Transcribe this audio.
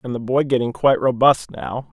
and the boy getting quite robust now.